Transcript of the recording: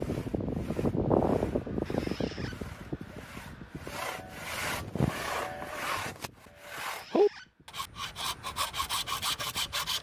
(no speech)